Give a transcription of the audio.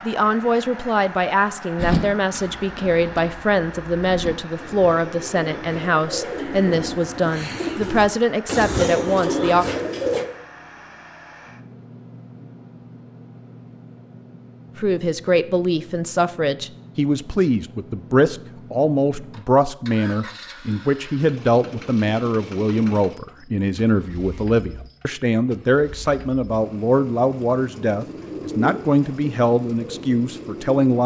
The envoys replied by asking that their message be carried by friends of the measure to the floor of the Senate and House, and this was done. The president accepted at once the offer. Prove his great belief in suffrage. He was pleased with the brisk, almost brusque manner in which he had dealt with the matter of William Roper in his interview with Olivia. Understand that their excitement about Lord Loudwater's death is not going to be held an excuse for telling